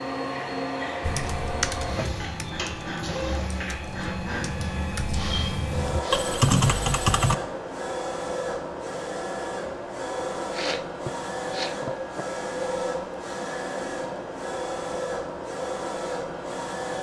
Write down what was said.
(no speech)